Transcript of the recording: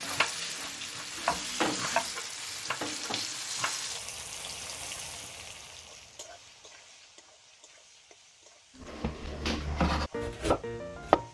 (no speech)